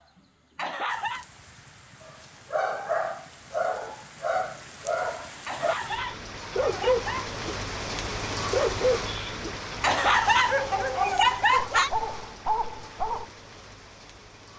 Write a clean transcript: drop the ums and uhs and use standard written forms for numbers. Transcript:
(no speech)